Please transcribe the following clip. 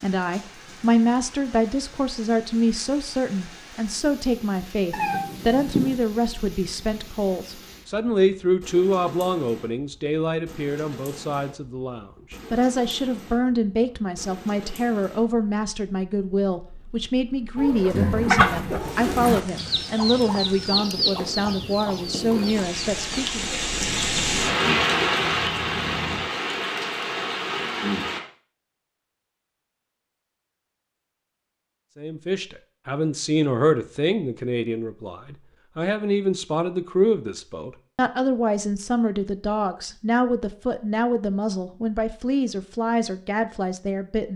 And I, my master, thy discourses are to me so certain, and so take my faith, that unto me the rest would be spent coals. Suddenly, through 2 oblong openings, daylight appeared on both sides of the lounge. But as I should have burned and baked myself, my terror overmastered my good will, which made me greedy of embracing them. I followed him, and little had we gone before the sound of water was so near us that speaking... Same fish tank. Haven't seen or heard a thing, the Canadian replied. I haven't even spotted the crew of this boat. Not otherwise in summer do the dogs, now with the foot, now with the muzzle, when by fleas or flies or gadflies they are bitten.